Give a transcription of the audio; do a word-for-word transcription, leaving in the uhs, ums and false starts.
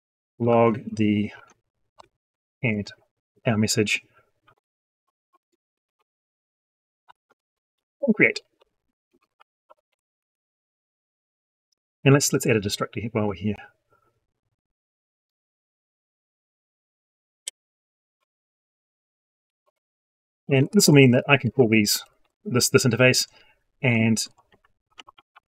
log d and our message and create. And let's let's add a destructor here while we're here. And this will mean that I can call these this this interface, and